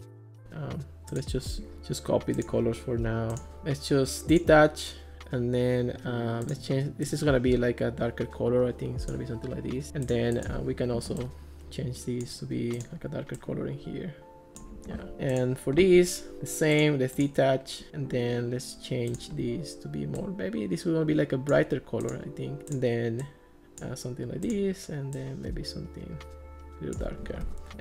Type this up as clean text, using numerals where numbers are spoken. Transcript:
Let's just copy the colors for now. Let's just detach, and then let's change. This is gonna be like a darker color. I think it's gonna be something like this, and then we can also change this to be like a darker color in here. Yeah, and for this the same, let's detach, and then let's change this to be more, maybe this will be like a brighter color, I think, and then something like this, and then maybe something a little darker.